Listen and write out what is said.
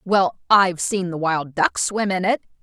Well, I've seen the wild ducks swim in it.